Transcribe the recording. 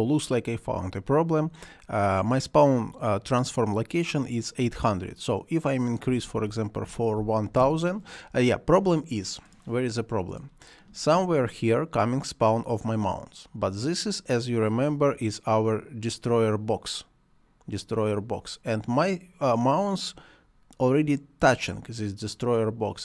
Looks like I found a problem. My spawn transform location is 800. So if I increase, for example, for 1000, problem is, where is the problem? Somewhere here coming spawn of my mounts. But this is, as you remember, is our destroyer box. And my mounts already touching this destroyer box,